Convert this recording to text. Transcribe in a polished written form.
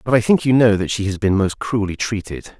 but I think you know that she has been most cruelly treated.